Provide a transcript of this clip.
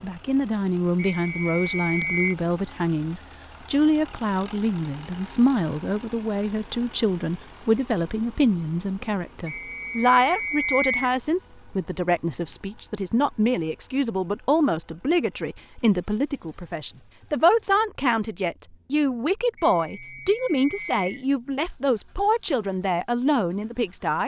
Back in the dining room behind the rose-lined blue velvet hangings, Julia Cloud lingered and smiled over the way her two children were developing opinions and character. "Liar!" retorted Hyacinth, with the directness of speech that is not merely excusable but almost obligatory in the political profession. "The votes aren't counted yet. You wicked boy, do you mean to say you've left those poor children there alone in the pigsty?"